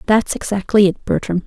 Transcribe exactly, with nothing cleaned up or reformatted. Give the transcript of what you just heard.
That's exactly it, Bertram.